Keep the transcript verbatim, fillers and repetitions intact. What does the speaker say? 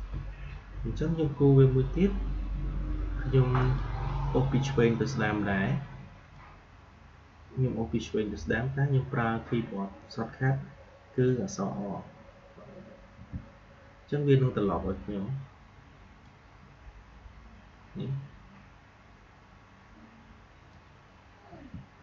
chẳng dùng cô về một tiết dùng opic quên từ đam đá nhưng opic quên từ đám ta nhưng pra keyboard shortcut cứ là sọ chẳng viên luôn từ lọt ở nhóm